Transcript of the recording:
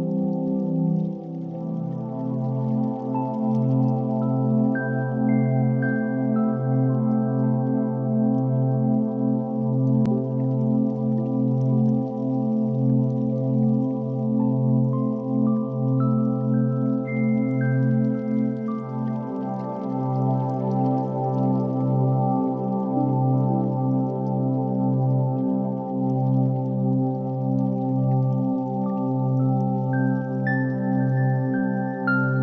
(no speech)